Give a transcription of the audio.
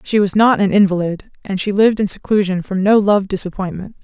She was not an invalid, and she lived in seclusion from no love disappointment.